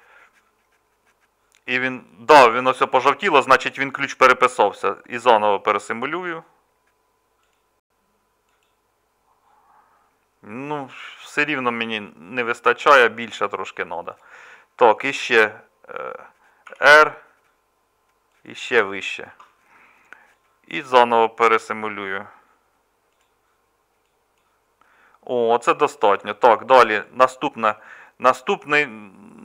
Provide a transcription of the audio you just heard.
І він, да, він ось пожовтіло, значить він ключ переписався. І заново пересимулюю. Ну, все рівно мені не вистачає, більше трошки треба. Так, і ще R. І ще вище. І заново пересимулюю. О, це достатньо. Так, далі. Наступний